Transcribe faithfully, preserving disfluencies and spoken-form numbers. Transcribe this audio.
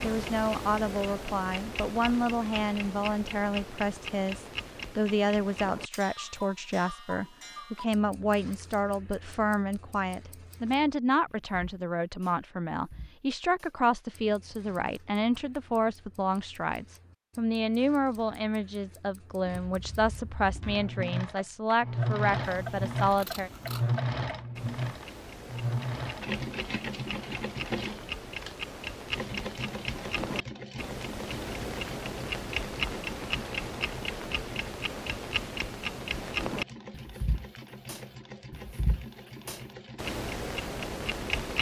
There was no audible reply, but one little hand involuntarily pressed his, though the other was outstretched towards Jasper, who came up white and startled, but firm and quiet. The man did not return to the road to Montfermeil. He struck across the fields to the right, and entered the forest with long strides. From the innumerable images of gloom which thus oppressed me in dreams, I select for record but a solitary...